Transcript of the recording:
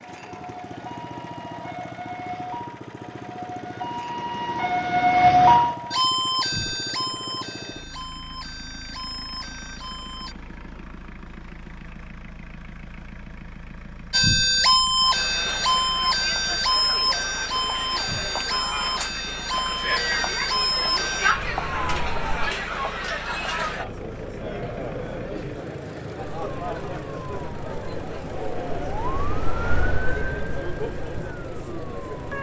(no speech)